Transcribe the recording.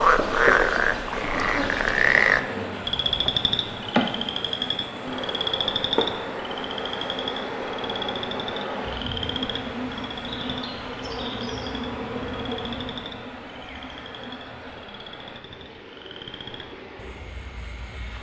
(no speech)